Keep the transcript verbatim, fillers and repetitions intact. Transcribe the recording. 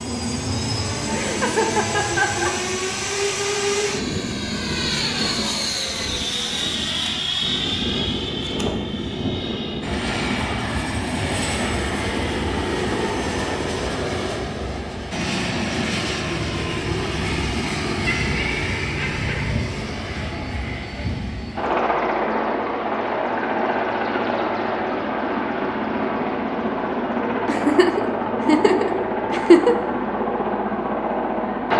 (no speech)